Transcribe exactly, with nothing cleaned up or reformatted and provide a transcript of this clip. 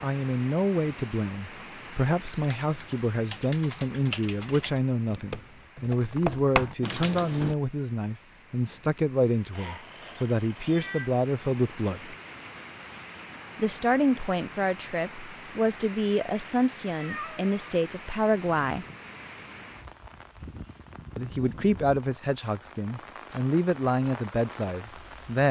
I am in no way to blame. Perhaps my housekeeper has done you some injury of which I know nothing." And with these words he turned on Nina with his knife and stuck it right into her, so that he pierced the bladder filled with blood. The starting point for our trip was to be Asuncion in the state of Paraguay. He would creep out of his hedgehog skin and leave it lying at the bedside. Then